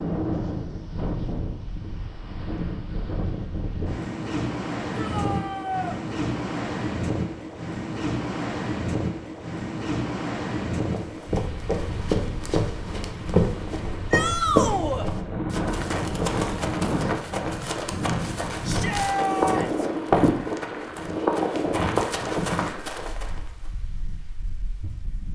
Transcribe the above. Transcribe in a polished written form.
(no speech)